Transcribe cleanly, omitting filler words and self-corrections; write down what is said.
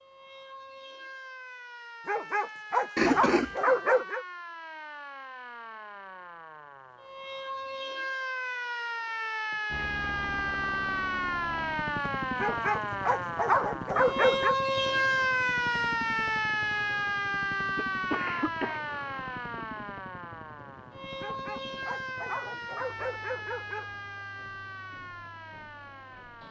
(no speech)